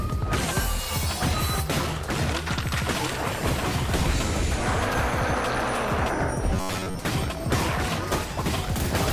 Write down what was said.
(no speech)